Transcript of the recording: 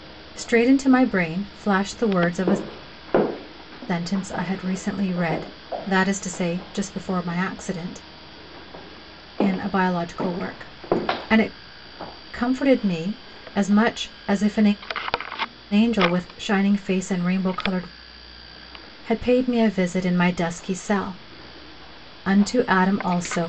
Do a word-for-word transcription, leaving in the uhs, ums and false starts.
Straight into my brain flashed the words of a sentence I had recently read, that is to say, just before my accident, in a biological work, and it comforted me as much as if an angel with shining face and rainbow-colored had paid me a visit in my dusky cell. Unto Adam also